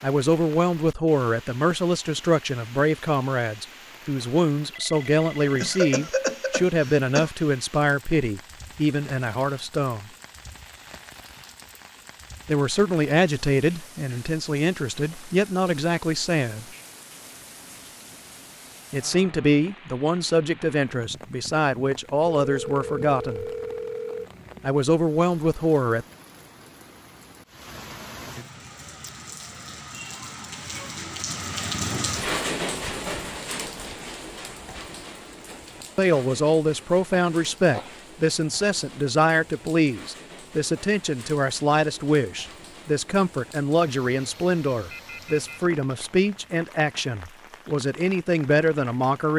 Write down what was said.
I was overwhelmed with horror at the merciless destruction of brave comrades, whose wounds, so gallantly received, should have been enough to inspire pity, even in a heart of stone. They were certainly agitated and intensely interested, yet not exactly sad. It seemed to be the one subject of interest, beside which all others were forgotten. I was overwhelmed with horror at was all this profound respect, this incessant desire to please, this attention to our slightest wish, this comfort and luxury and splendor, this freedom of speech and action. Was it anything better than a mockery?